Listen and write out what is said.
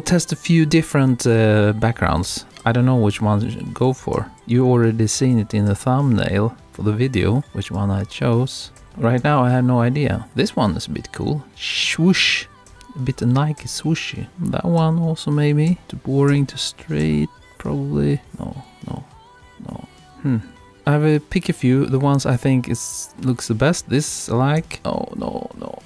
Test a few different backgrounds. I don't know which one to go for. You already seen it in the thumbnail for the video, which one I chose. Right now I have no idea. This one is a bit cool. Swoosh. A bit of Nike swooshy. That one also maybe. Too boring, too straight, probably. No. I will pick a few. The ones I think looks the best. This I like. Oh, no.